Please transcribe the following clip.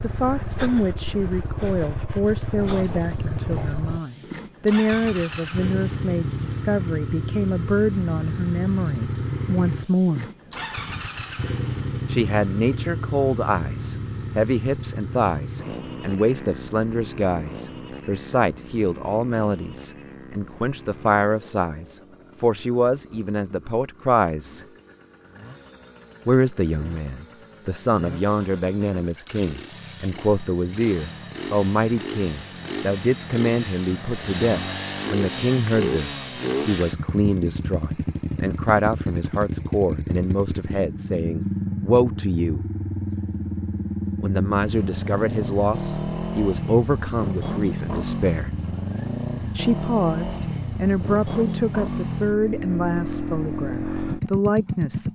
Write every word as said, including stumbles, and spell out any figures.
The thoughts from which she recoiled forced their way back into her mind. The narrative of the nursemaid's discovery became a burden on her memory once more. She had nature-cold eyes, heavy hips and thighs, and waist of slenderest guise. Her sight healed all maladies, and quenched the fire of sighs. For she was even as the poet cries, "Where is the young man, the son of yonder magnanimous king?" And quoth the Wazir, "O mighty king, thou didst command him be put to death." When the king heard this, he was clean distraught, and cried out from his heart's core and inmost of head, saying, "Woe to you!" When the miser discovered his loss, he was overcome with grief and despair. She paused and abruptly took up the third and last photograph. The likeness